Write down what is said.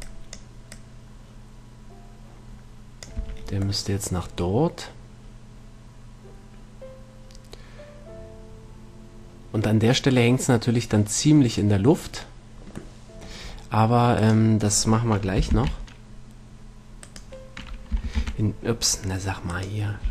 Der müsste jetzt nach dort. Und an der Stelle hängt es natürlich dann ziemlich in der Luft. Aber das machen wir gleich noch. Ups, na sag mal hier.